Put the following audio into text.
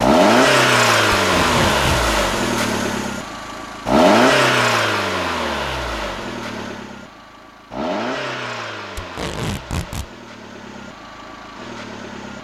(no speech)